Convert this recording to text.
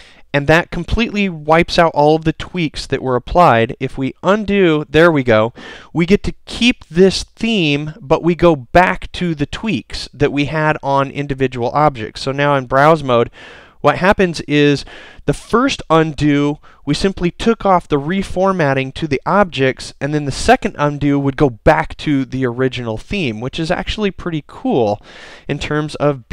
And that completely wipes out all of the tweaks that were applied. If we undo, there we go, we get to keep this theme, but we go back to the tweaks that we had on individual objects. So now in browse mode, what happens is the first undo, we simply took off the reformatting to the objects, and then the second undo would go back to the original theme, which is actually pretty cool in terms of